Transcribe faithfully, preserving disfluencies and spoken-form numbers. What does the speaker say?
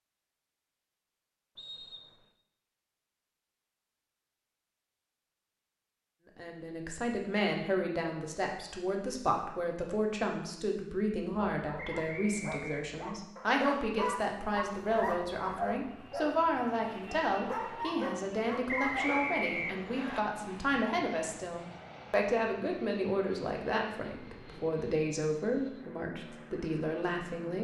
And an excited man hurried down the steps toward the spot where the four chums stood breathing hard after their recent exertions. "I hope he gets that prize the railroads are offering. So far as I can tell, he has a dandy collection already, and we've got some time ahead of us still." "Expect to have a good many orders like that, Frank, before the day's over," remarked the dealer laughingly.